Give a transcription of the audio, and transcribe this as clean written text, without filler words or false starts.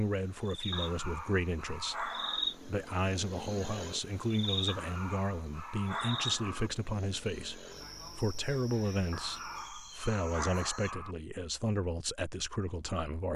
read for a few moments with great interest. The eyes of the whole house, including those of Anne Garland, being anxiously fixed upon his face, for terrible events fell as unexpectedly as thunderbolts at this critical time of our